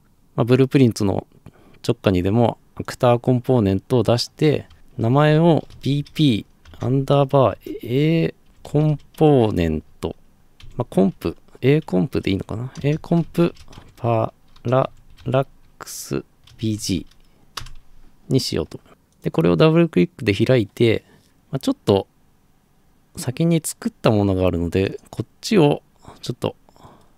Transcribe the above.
ブループリントの直下にでもアクターコンポーネントを出して、名前を bp_a コンポーネント、コンプ、a コンプでいいのかな？ a コンプパララックス bg にしようと。で、これをダブルクリックで開いて、ちょっと先に作ったものがあるので、こっちをちょっと